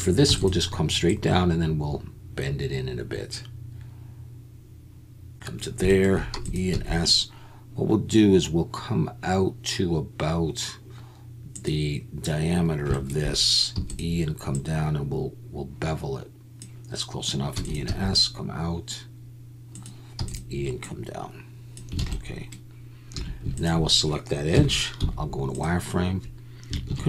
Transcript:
For this, we'll just come straight down and then we'll bend it in a bit. Come to there, E and S. What we'll do is we'll come out to about the diameter of this, E, and come down, and we'll bevel it. That's close enough. E and S, come out, E and come down. Okay. Now we'll select that edge. I'll go into wireframe.